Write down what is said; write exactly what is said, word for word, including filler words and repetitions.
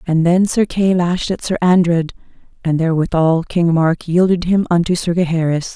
And then Sir Kay lashed at Sir Andred, and therewithal King Mark yielded him unto Sir Gaheris,